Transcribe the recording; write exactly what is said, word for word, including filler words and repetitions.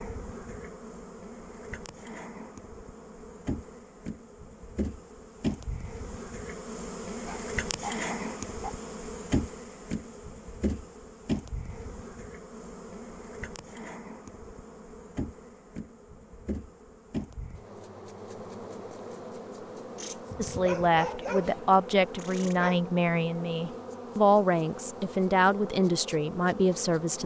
Left, with the object of reuniting Mary and me. Of all ranks, if endowed with industry, might be of service to